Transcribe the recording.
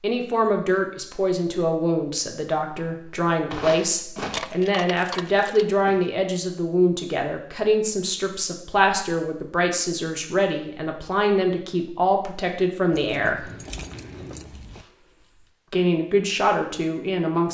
Any form of dirt is poison to a wound, said the doctor, drawing place, and then, after deftly drawing the edges of the wound together, cutting some strips of plaster with the bright scissors ready and applying them to keep all protected from the air. Getting a good shot or two in amongst